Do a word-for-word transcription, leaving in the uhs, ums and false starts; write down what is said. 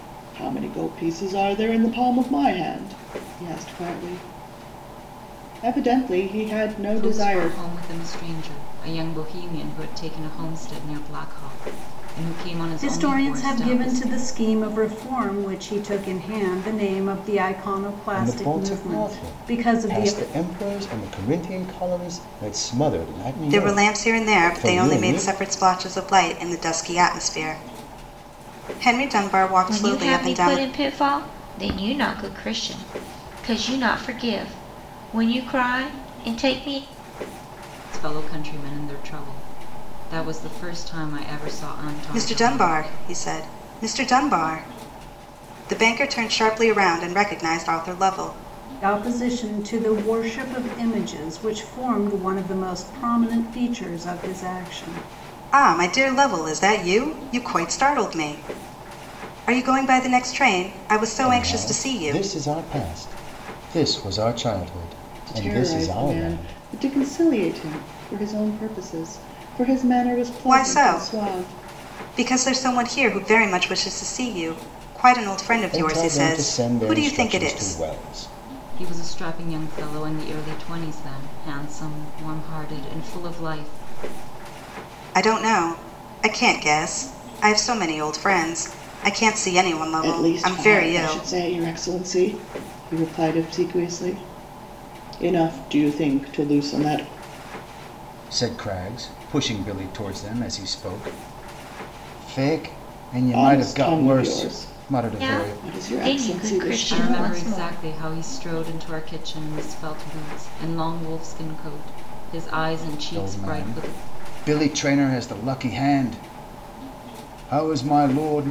How many gold pieces are there in the palm of my hand? He asked quietly. Evidently, he had no Fuchs desire. Brought home with him a stranger, a young bohemian who had taken a homestead near Blackhawk, and who came on his Historians have given to the scheme of reform which he took in hand the name of the iconoclastic movement, because of the, the emperors and the Corinthian colonies that smothered in There were lamps here and there, but they only made separate splotches of light in the dusky atmosphere. Henry Dunbar walked slowly up and down. When you have me put in pitfall, then you not good Christian, because you not forgive. When you cry and take me, his fellow countrymen in their trouble. That was the first time I ever saw Anton. Mister Dunbar, he said. Mister Dunbar. The banker turned sharply around and recognized Arthur Lovell. Opposition to the worship of images, which formed one of the most prominent features of his action. Ah, my dear Lovell, is that you? You quite startled me. Are you going by the next train? I was so and anxious now, to see you. This is our past. This was our childhood. To and this is our man, man. But to conciliate him for his own purposes. For his manner was pleasant Why so? And suave. Because there's someone here who very much wishes to see you. Quite an old friend of and yours, he says. Who do you think it is? He was a strapping young fellow in the early twenties then, handsome, warm-hearted, and full of life. I don't know. I can't guess. I have so many old friends. I can't see anyone, Lovell. At least I'm five, very ill. I should say, Your Excellency, he replied obsequiously. Enough, do you think, to loosen that? Said Craggs, pushing Billy towards them as he spoke. Fake, and you might have got worse, muttered a very... What is Your Excellency wish? I remember exactly how he strode into our kitchen in his felt boots and long wolfskin coat, his eyes and cheeks bright with it. Billy Traynor has the lucky hand. How is my lord